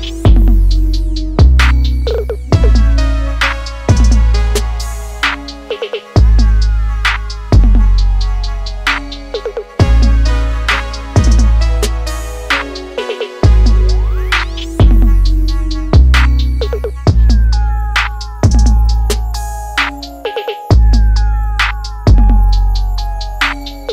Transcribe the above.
(no speech)